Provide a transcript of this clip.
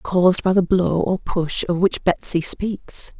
caused by the blow or push of which Betsy speaks.